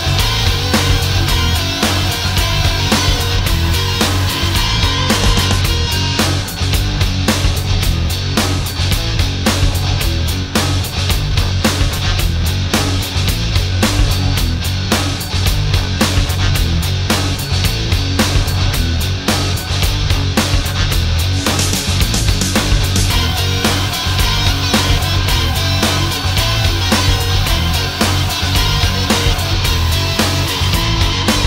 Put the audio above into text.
(no speech)